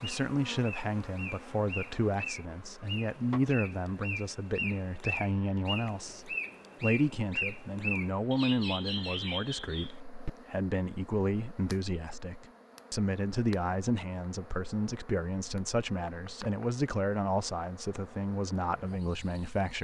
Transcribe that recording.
We certainly should have hanged him but for the 2 accidents, and yet neither of them brings us a bit nearer to hanging anyone else. Lady Cantrip, than whom no woman in London was more discreet, had been equally enthusiastic, submitted to the eyes and hands of persons experienced in such matters, and it was declared on all sides that the thing was not of English manufacture.